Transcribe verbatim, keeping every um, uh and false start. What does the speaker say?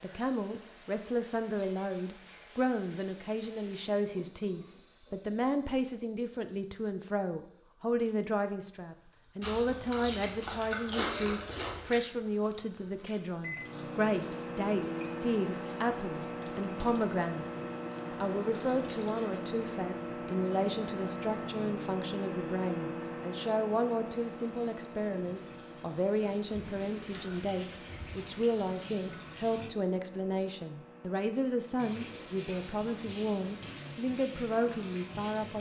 The camel, restless under a load, groans and occasionally shows his teeth, but the man paces indifferently to and fro, holding the driving strap, and all the time advertising his goods fresh from the orchards of the Kedron: grapes, dates, figs, apples, and pomegranates. I will refer to one or two facts in relation to the structure and function of the brain, and show one or two simple experiments of very ancient parentage and date, which will, I think, help to an explanation. The rays of the sun, with their promise of warmth, lingered provokingly far up on